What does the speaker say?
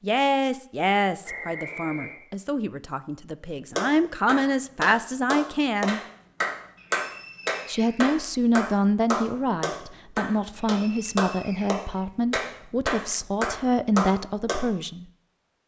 "Yes, yes," cried the farmer, as though he were talking to the pigs. "I'm coming as fast as I can." She had no sooner done than he arrived, and not finding his mother in her apartment, would have sought her in that of the Persian.